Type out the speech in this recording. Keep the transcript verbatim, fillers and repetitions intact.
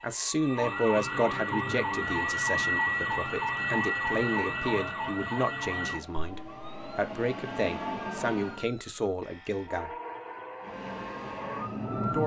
As soon therefore as God had rejected the intercession of the prophet, and it plainly appeared he would not change his mind, at break of day Samuel came to Saul at Gilgal.